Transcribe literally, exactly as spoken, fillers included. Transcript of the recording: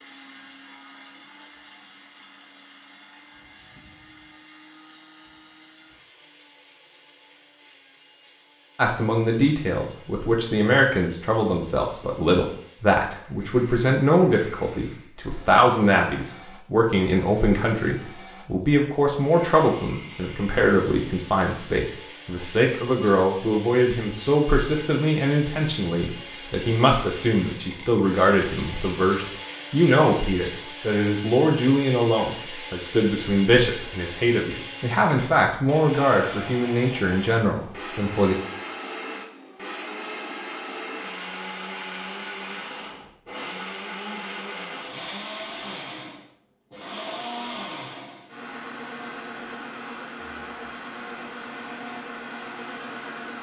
Among the details with which the Americans troubled themselves but little, that which would present no difficulty to a thousand navvies working in open country will be of course more troublesome in a comparatively confined space, for the sake of a girl who avoided him so persistently and intentionally that he must assume that she still regarded him with aversion. You know, Peter, that it is Lord Julian alone has stood between Bishop and his hate of you. They have in fact more regard for human nature in general than for the